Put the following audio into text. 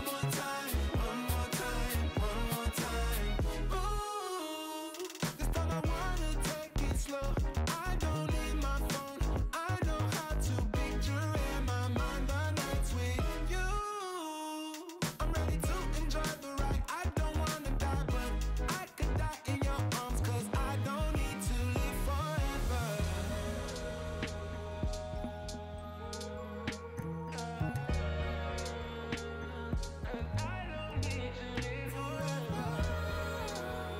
more time, one more time, one more time. Ooh, this time I wanna take it slow. I don't need my phone, I know how to picture in my mind the nights with you. I'm ready to enjoy the ride. I don't wanna die, but I could die in your arms, cause I don't need to live forever. And I don't need to live forever.